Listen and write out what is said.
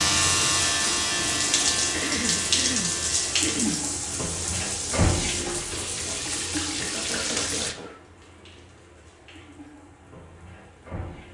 (no speech)